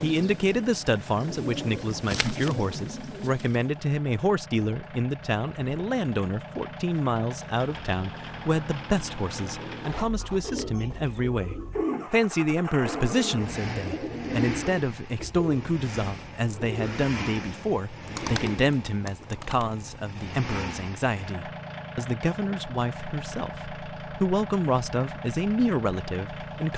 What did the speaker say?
He indicated the stud farms at which Nicholas might procure horses, recommended to him a horse dealer in the town and a landowner 14 miles out of town who had the best horses, and promised to assist him in every way. "Fancy the Emperor's position," said they, and instead of extolling Kutuzov as they had done the day before, they condemned him as the cause of the Emperor's anxiety, as the governor's wife herself, who welcomed Rostov as a near relative and